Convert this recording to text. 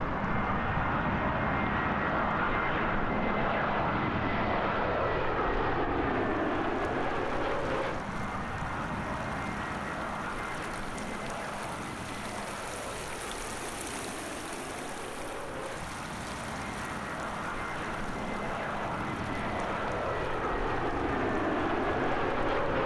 (no speech)